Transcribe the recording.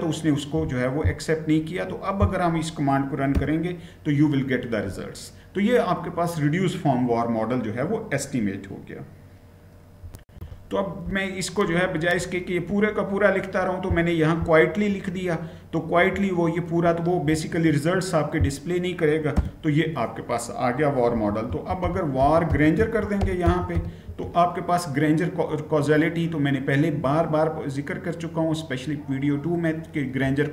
तो उसने उसको जो है वो एक्सेप्ट नहीं किया। तो अब अगर हम इस कमांड को रन करेंगे तो you will get the results. तो ये आपके पास रिड्यूस फॉर्म वार मॉडल जो है वो एस्टिमेट हो गया। तो अब मैं इसको जो है बजाय इसके कि ये पूरे का पूरा लिखता रहूं, तो मैंने यहाँ क्वाइटली लिख दिया। तो क्वाइटली वो ये पूरा तो वो बेसिकली रिजल्ट्स आपके डिस्प्ले नहीं करेगा। तो ये आपके पास आ गया वार मॉडल। तो अब अगर वार ग्रेंजर कर देंगे यहाँ पे, तो आपके पास ग्रेंजर कॉजैलिटी तो मैंने पहले बार बार जिक्र कर चुका हूँ, स्पेशली वीडियो 2 में कि ग्रेंजर